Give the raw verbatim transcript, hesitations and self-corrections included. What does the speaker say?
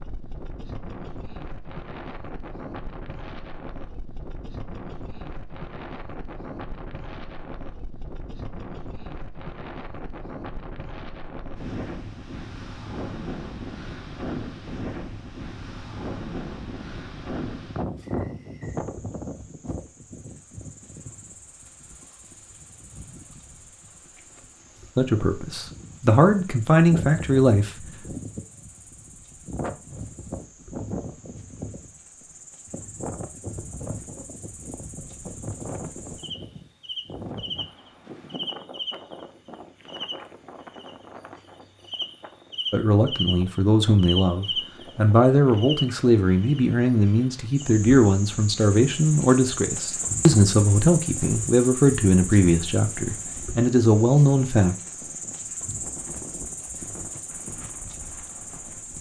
Such a purpose. The hard, confining factory life. But reluctantly for those whom they love, and by their revolting slavery may be earning the means to keep their dear ones from starvation or disgrace. The business of hotel keeping we have referred to in a previous chapter, and it is a well-known fact